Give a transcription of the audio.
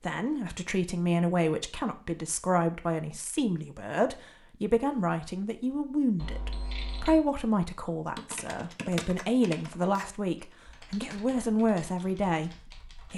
Then, after treating me in a way which cannot be described by any seemly word, you began writing that you were wounded. Pray, what am I to call that, sir? I have been ailing for the last week, and get worse and worse every day.